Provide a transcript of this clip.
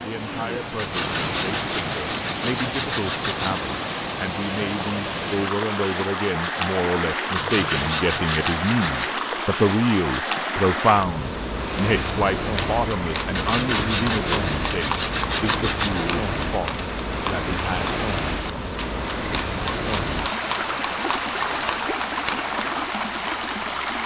The entire purpose of the station may be difficult to fathom, and we may be over and over again more or less mistaken in guessing at his meaning. But the real, profound, nay, quite bottomless and unredeemable mistake is the fuel of thought that he has.